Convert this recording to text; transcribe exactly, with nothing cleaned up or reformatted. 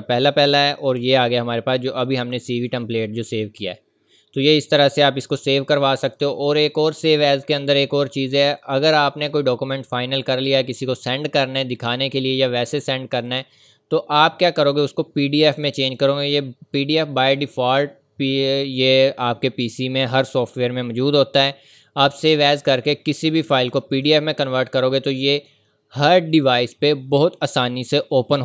पहला पहला है और ये आ गया हमारे पास जो अभी हमने सीवी टेम्पलेट जो सेव किया है। तो ये इस तरह से आप इसको सेव करवा सकते हो। और एक और सेव एज़ के अंदर एक और चीज़ है, अगर आपने कोई डॉक्यूमेंट फाइनल कर लिया है, किसी को सेंड करना है दिखाने के लिए या वैसे सेंड करना है, तो आप क्या करोगे, उसको पीडीएफ में चेंज करोगे। ये पीडीएफ बाय डिफ़ॉल्ट ये आपके पीसी में हर सॉफ्टवेयर में मौजूद होता है। आप सेव एज़ करके किसी भी फाइल को पीडीएफ में कन्वर्ट करोगे तो ये हर डिवाइस पे बहुत आसानी से ओपन